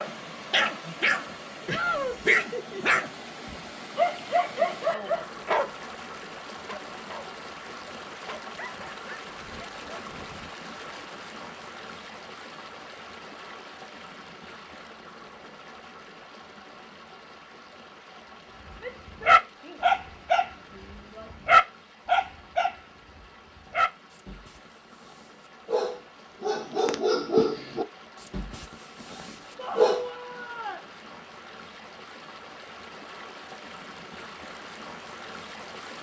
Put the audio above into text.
(no speech)